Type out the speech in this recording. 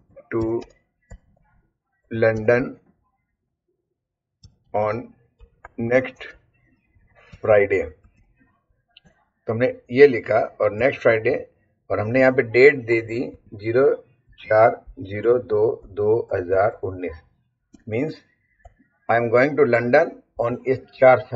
to London on next Friday। तो हमने ये लिखा और नेक्स्ट फ्राइडे, और हमने यहाँ पे date they the 04/02/2019। Means I am going to London on इस 4